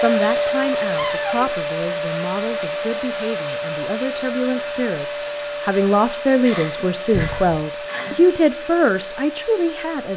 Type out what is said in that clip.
From that time out, the Proper Boys were models of good behavior, and the other turbulent spirits, having lost their leaders, were soon quelled. You did first. I truly had a